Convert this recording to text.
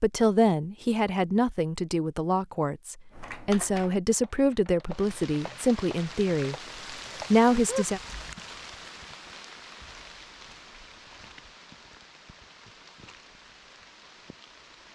but till then he had had nothing to do with the law courts, and so had disapproved of their publicity simply in theory. Now his